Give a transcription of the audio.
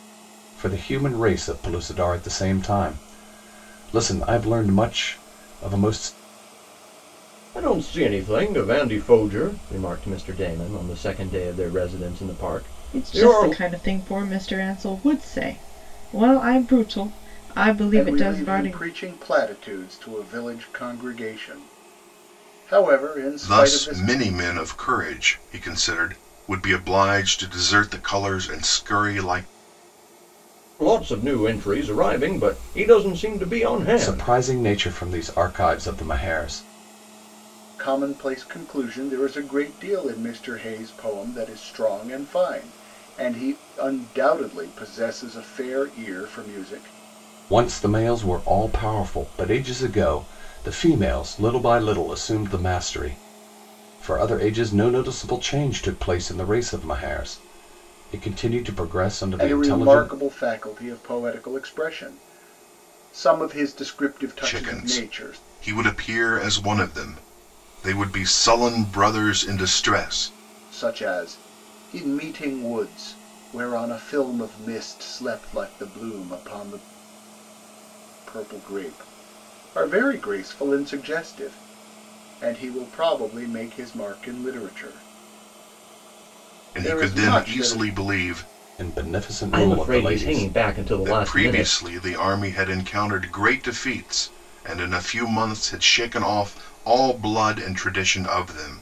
for the human race of Pellucidar at the same time. Listen, I've learned much of a most... I don't see anything of Andy Foger, remarked Mr. Damon on the second day of their residence in the park. It's just the kind of thing poor Mr. Ansel would say. Well, I'm brutal. I believe it does Vardy preaching platitudes to a village congregation. However, in spite of this, many men of courage, he considered, would be obliged to desert the colors and scurry like... Lots of new entries arriving, but he doesn't seem to be on hand. Surprising nature from these archives of the Mahars. Commonplace conclusion, there is a great deal in Mr. Hay's poem that is strong and fine, and he undoubtedly possesses a fair ear for music. Once the males were all-powerful, but ages ago, the females, little by little, assumed the mastery. For other ages, no noticeable change took place in the race of Mahars. It continued to progress under the intelligent... a remarkable faculty of poetical expression. Some of his descriptive touches of nature. He would appear as one of them. They would be sullen brothers in distress. Such as, in meeting woods, whereon a film of mist slept like the bloom upon the purple grape, are very graceful and suggestive, and he will probably make his mark in literature. And he could then easily believe in beneficent rule of the ladies. He's hanging back until the last previously minute. The army had encountered great defeats, and in a few months had shaken off all blood and tradition of them.